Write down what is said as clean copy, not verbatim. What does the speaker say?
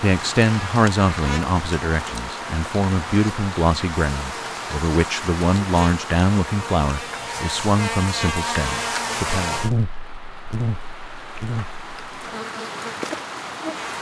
They extend horizontally in opposite directions and form a beautiful glossy ground, over which the one large down-looking flower is swung from a simple stem. The